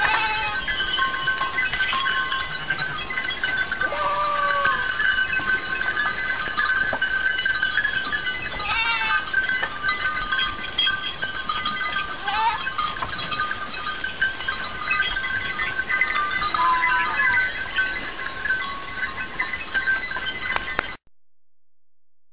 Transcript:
(no speech)